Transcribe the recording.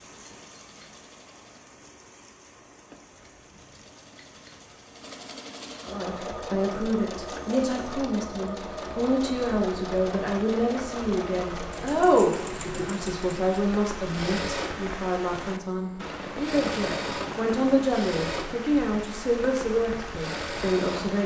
I approve it. Yet I promised him, only 2 hours ago, that I would never see you again. Oh, that is what I will not admit, replied La Fontaine. And Pedro went on the General, picking out a silver cigarette case in observation.